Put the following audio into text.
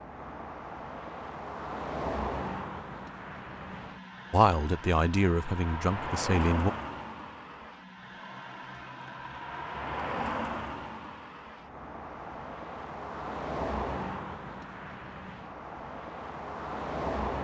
Wild at the idea of having drunk the saline water.